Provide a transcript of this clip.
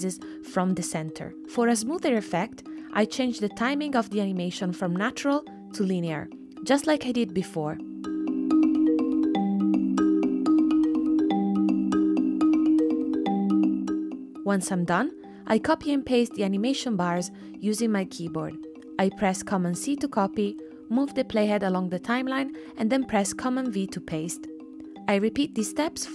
from the center. For a smoother effect, I changed the timing of the animation from natural to linear, just like I did before. Once I'm done, I copy and paste the animation bars using my keyboard. I press Command C to copy, move the playhead along the timeline, and then press Command V to paste. I repeat these steps